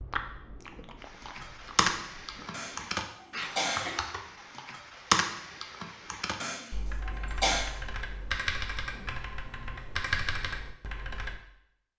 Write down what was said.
(no speech)